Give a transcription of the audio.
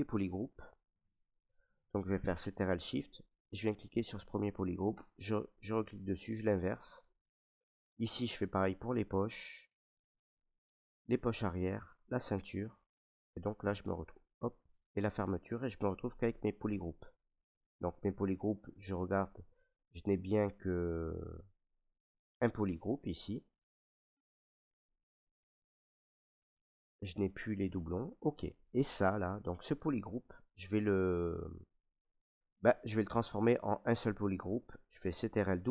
polygroupe. Donc je vais faire Ctrl Shift, je viens cliquer sur ce premier polygroupe, je reclique dessus, je l'inverse. Ici je fais pareil pour les poches arrière, la ceinture, et donc là je me retrouve, hop, et la fermeture, et je me retrouve qu'avec mes polygroupes. Donc mes polygroupes, je regarde, je n'ai bien que un polygroupe ici. Je n'ai plus les doublons, ok. Et ça là, donc ce polygroupe, je vais le transformer en un seul polygroupe. Je fais CTRL